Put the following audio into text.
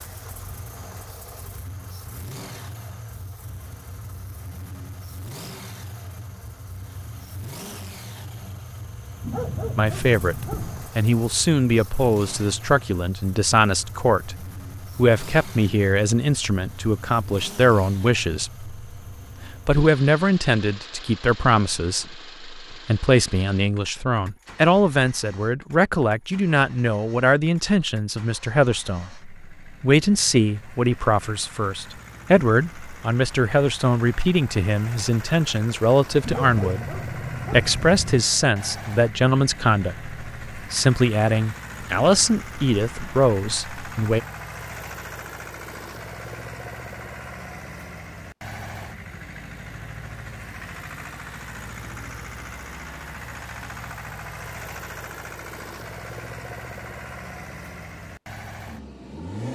My favorite, and he will soon be opposed to this truculent and dishonest court, who have kept me here as an instrument to accomplish their own wishes, but who have never intended to keep their promises and place me on the English throne. At all events, Edward, recollect you do not know what are the intentions of Mr. Heatherstone. Wait and see what he proffers first. Edward, on Mr. Heatherstone repeating to him his intentions relative to Arnwood, expressed his sense of that gentleman's conduct, simply adding, Alice and Edith rose and waited.